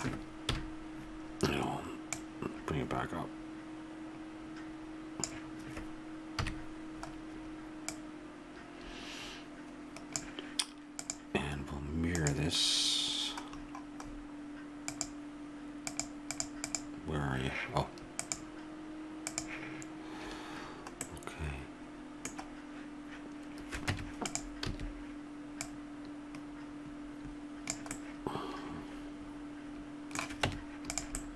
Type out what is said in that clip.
Bring it back up. And we'll mirror this. Where are you? Oh. Okay.